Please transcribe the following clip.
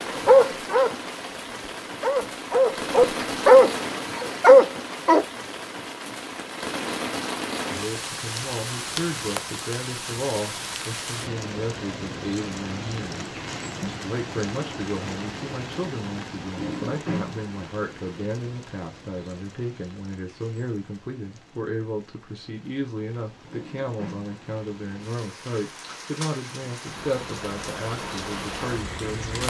Third book, the grandest of all, was Cynthia and Leslie for 8 and 9 years. It's late very much to go home, and see my children want to go home, but I cannot bring my heart to abandon the task I have undertaken when it is so nearly completed. We're able to proceed easily enough. The camels, on account of their enormous height, could not advance a step without the axes of the party clearing the way.